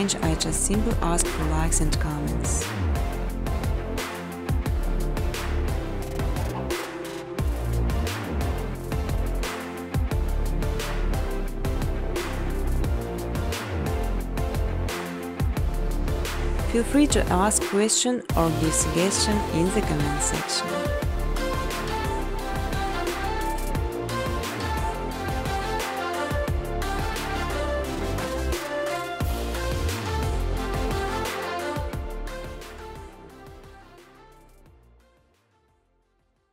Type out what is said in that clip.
I just simply ask for likes and comments. Feel free to ask questions or give suggestions in the comment section.